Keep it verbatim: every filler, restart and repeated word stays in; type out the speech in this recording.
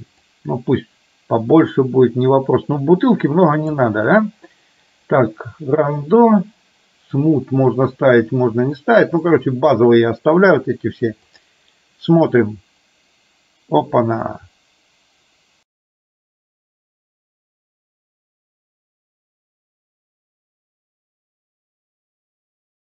Ну, пусть побольше будет, не вопрос. Но бутылки много не надо, да? Так, рандо. Смут можно ставить, можно не ставить. Ну, короче, базовые я оставляю вот эти все. Смотрим. Опа-на.